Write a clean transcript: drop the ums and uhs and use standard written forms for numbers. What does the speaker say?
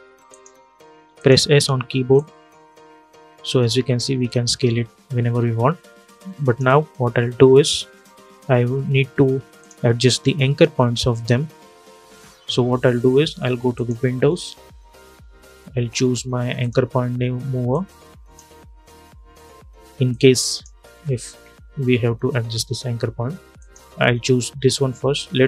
Press S on keyboard. So as you can see, we can scale it whenever we want. But now what I'll do is I will need to adjust the anchor points of them. So what I'll do is I'll go to the Windows. I'll choose my anchor point name mover. In case if we have to adjust this anchor point, I'll choose this one first.